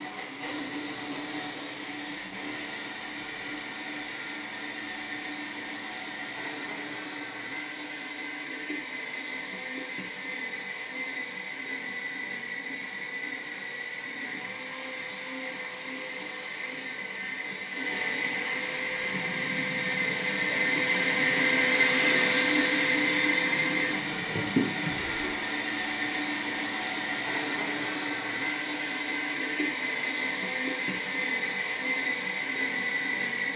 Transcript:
(no speech)